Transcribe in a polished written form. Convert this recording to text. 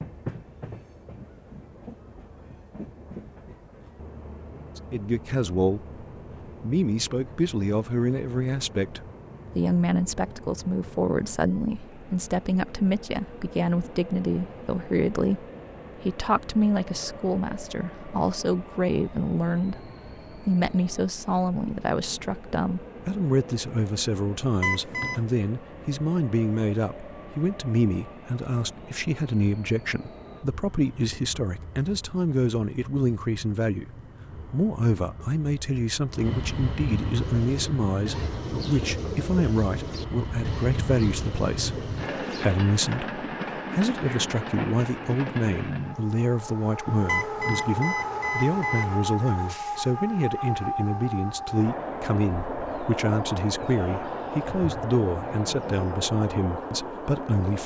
Edgar Caswell. Mimi spoke bitterly of her in every aspect. The young man in spectacles moved forward suddenly, and stepping up to Mitya, began with dignity, though hurriedly. He talked to me like a schoolmaster, all so grave and learned. He met me so solemnly that I was struck dumb. Adam read this over several times, and then, his mind being made up, he went to Mimi and asked if she had any objection. The property is historic, and as time goes on it will increase in value. Moreover, I may tell you something which indeed is only a surmise, but which, if I am right, will add great value to the place. Adam listened. Has it ever struck you why the old name, the Lair of the White Worm, was given? The old man was alone, so when he had entered in obedience to the "come in," which answered his query, he closed the door and sat down beside him, but only